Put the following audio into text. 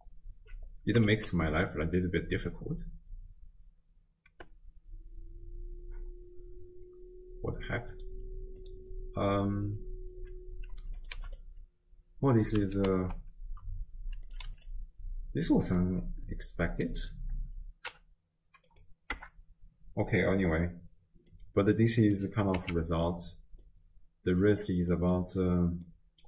It makes my life a little bit difficult. What the heck? Oh, this is this was unexpected. Okay, anyway, but this is the kind of result. The rest is about